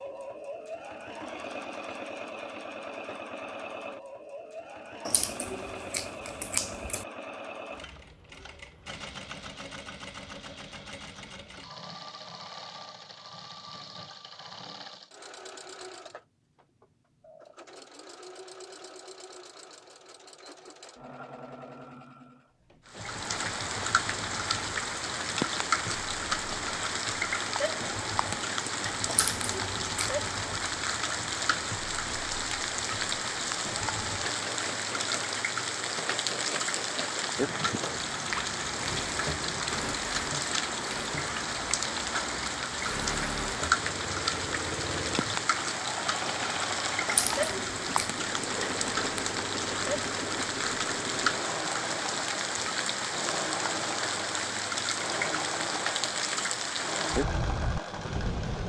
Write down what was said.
(no speech)